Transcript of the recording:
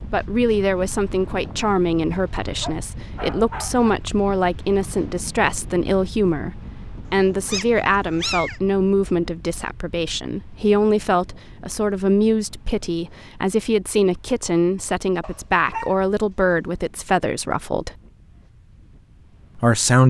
But really there was something quite charming in her pettishness. It looked so much more like innocent distress than ill humor. And the severe Adam felt no movement of disapprobation. He only felt a sort of amused pity, as if he had seen a kitten setting up its back or a little bird with its feathers ruffled. Our sound